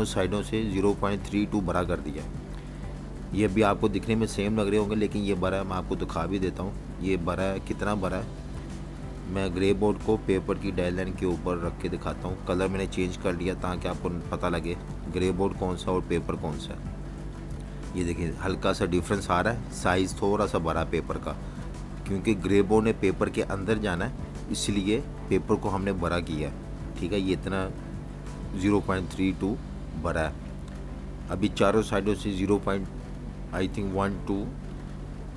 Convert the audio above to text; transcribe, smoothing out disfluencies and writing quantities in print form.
साइडों से 0.32 बड़ा कर दिया। ये भी आपको दिखने में सेम लग रहे होंगे, लेकिन ये बड़ा है। मैं आपको दिखा भी देता हूँ ये बड़ा है, कितना बड़ा है। मैं ग्रे बोर्ड को पेपर की डायल लाइन के ऊपर रख के दिखाता हूँ। कलर मैंने चेंज कर लिया ताकि आपको पता लगे ग्रे बोर्ड कौन सा और पेपर कौन सा है। ये देखिए हल्का सा डिफरेंस आ रहा है, साइज़ थोड़ा सा बड़ा पेपर का, क्योंकि ग्रे बोर्ड ने पेपर के अंदर जाना है, इसलिए पेपर को हमने बड़ा किया है। ठीक है, ये इतना 0.32 बड़ा है। अभी चारों साइडों से 0. I think 1, 2